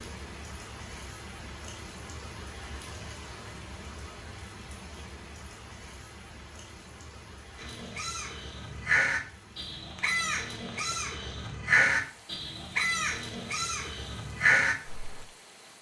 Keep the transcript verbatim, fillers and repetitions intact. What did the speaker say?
(no speech)